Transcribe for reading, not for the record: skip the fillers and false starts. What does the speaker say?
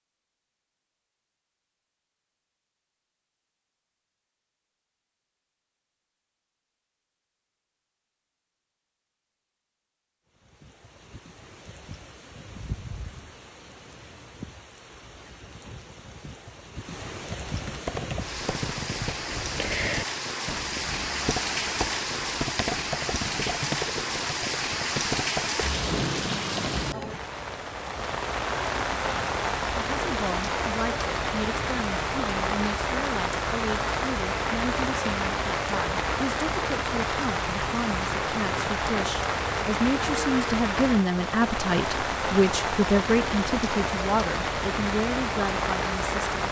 A possible like made experiment feeding a mixture like always excluded non-Penicillium cacti. It is difficult to account for the fondness of cats for fish, as nature seems to have given them an appetite which, with their great antipathy to water, they can rarely gratify unassisted.